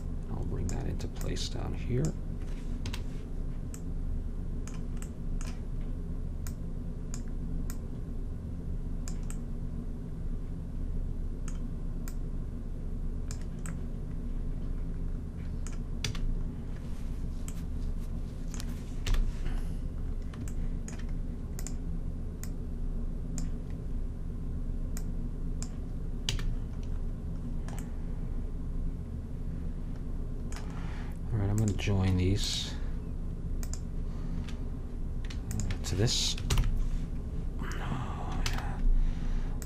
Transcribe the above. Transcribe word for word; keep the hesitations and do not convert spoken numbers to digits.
I'll bring that into place down here. Join these to this. Oh, yeah.